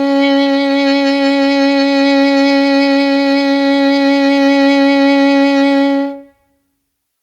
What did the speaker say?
(no speech)